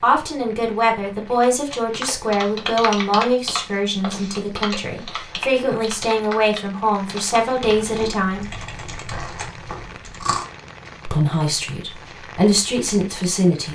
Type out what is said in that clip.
Often in good weather, the boys of George's Square would go on long excursions into the country, frequently staying away from home for several days at a time. On High Street and the streets in its vicinity